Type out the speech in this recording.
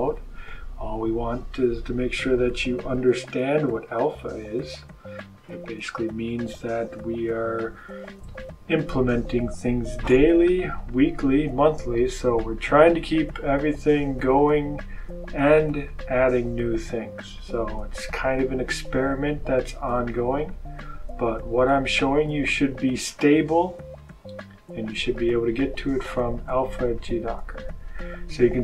All we want is to make sure that you understand what alpha is. It basically means that we are implementing things daily, weekly, monthly, so we're trying to keep everything going and adding new things. So it's kind of an experiment that's ongoing, but what I'm showing you should be stable and you should be able to get to it from Alpha GDocker. So you can